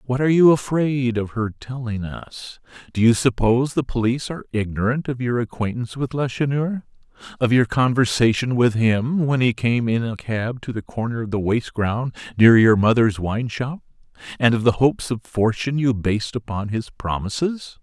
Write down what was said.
What are you afraid of her telling us? Do you suppose the police are ignorant of your acquaintance with Lacheneur? Of your conversation with him when he came in a cab to the corner of the waste ground near your mother's wine shop? And of the hopes of fortune you based upon his promises?